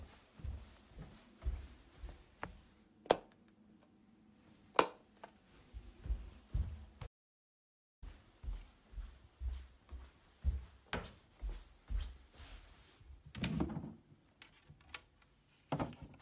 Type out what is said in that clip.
(no speech)